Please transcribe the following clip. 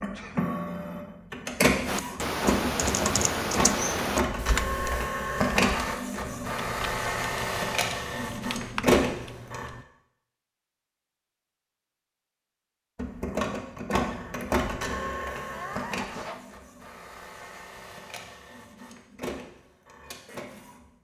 (no speech)